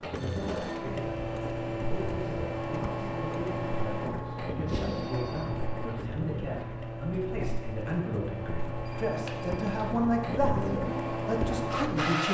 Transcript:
Just to have one like that here, just couldn't be cheaper.